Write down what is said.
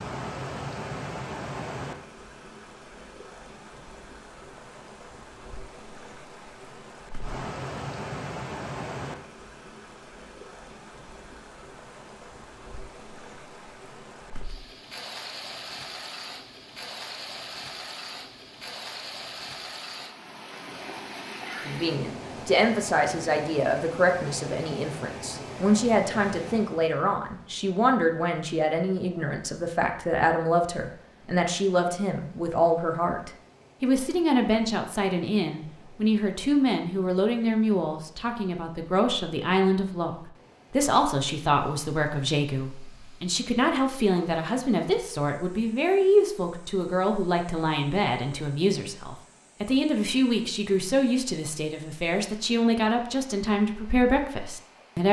Convenient, to emphasize his idea of the correctness of any inference. When she had time to think later on, she wondered when she had any ignorance of the fact that Adam loved her, and that she loved him with all her heart. He was sitting on a bench outside an inn when he heard two men who were loading their mules talking about the Grosh of the island of Lok. This also she thought was the work of Jegu, and she could not help feeling that a husband of this sort would be very useful to a girl who liked to lie in bed and to amuse herself. At the end of a few weeks, she grew so used to this state of affairs that she only got up just in time to prepare breakfast.